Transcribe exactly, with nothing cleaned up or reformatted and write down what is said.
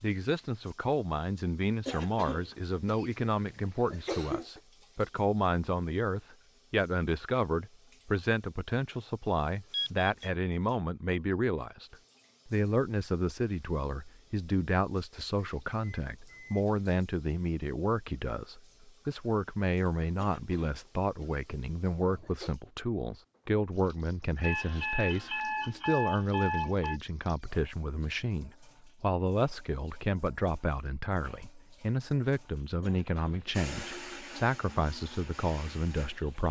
The existence of coal mines in Venus or Mars is of no economic importance to us, but coal mines on the Earth, yet undiscovered, present a potential supply that at any moment may be realized. The alertness of the city dweller is due doubtless to social contact more than to the immediate work he does. This work may or may not be less thought-awakening than work with simple tools. Skilled workman can hasten his pace and still earn a living wage in competition with a machine, while the less skilled can but drop out entirely, innocent victims of an economic change, sacrifices to the cause of industrial progress.